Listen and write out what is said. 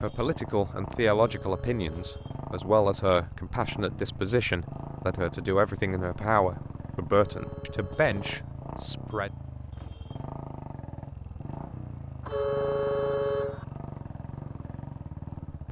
Her political and theological opinions, as well as her compassionate disposition, led her to do everything in her power for Burton to bench spread.